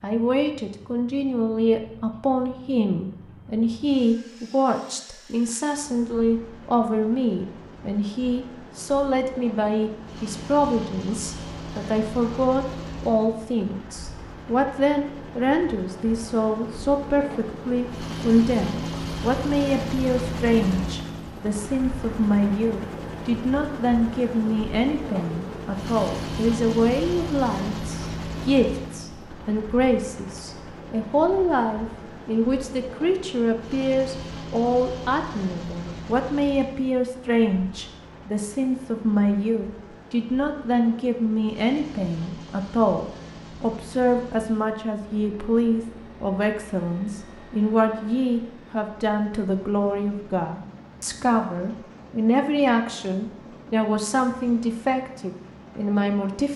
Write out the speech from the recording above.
I waited continually upon him, and he watched incessantly over me, and he so led me by his providence that I forgot all things. What then renders this soul so perfectly condemned? What may appear strange, the sins of my youth did not then give me any pain at all. There is a way of lights, gifts, and graces, a holy life in which the creature appears all admirable. What may appear strange, the sins of my youth did not then give me any pain at all. Observe as much as ye please of excellence in what ye have done to the glory of God. Discover in every action there was something defective in my mortification.